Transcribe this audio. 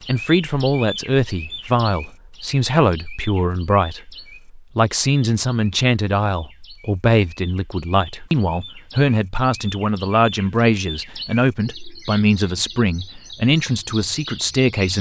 and freed from all that's earthy, vile, seems hallowed, pure and bright, like scenes in some enchanted isle, all bathed in liquid light. Meanwhile, Herne had passed into one of the large embrasures and opened, by means of a spring, an entrance to a secret staircase